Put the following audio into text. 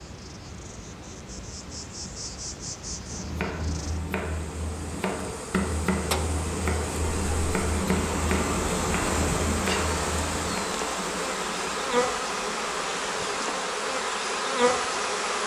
(no speech)